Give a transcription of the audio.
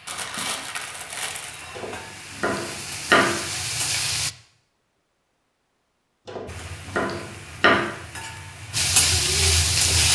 (no speech)